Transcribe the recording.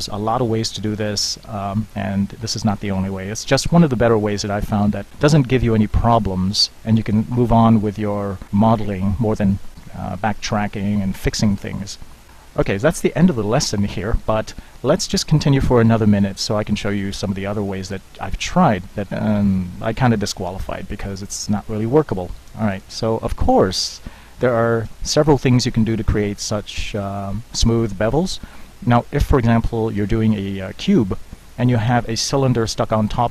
a lot of ways to do this, and this is not the only way. It's just one of the better ways that I found that doesn't give you any problems, and you can move on with your modeling more than backtracking and fixing things. Okay, so that's the end of the lesson here, but let's just continue for another minute so I can show you some of the other ways that I've tried that I kind of disqualified because it's not really workable. Alright, so of course there are several things you can do to create such smooth bevels. Now, if, for example, you're doing a cube and you have a cylinder stuck on top